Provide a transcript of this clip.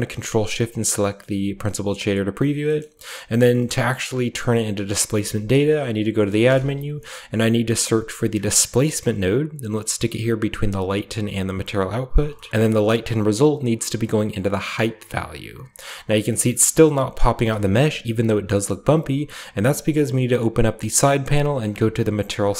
Control Shift and select the principled shader to preview it. And then to actually turn it into displacement data, I need to go to the add menu and I need to search for the displacement node. And let's stick it here between the lighten and the material output. And then the lighten result needs to be going into the height value. Now you can see it's still not popping out the mesh, even though it does look bumpy. And that's because we need to open up the side panel and go to the material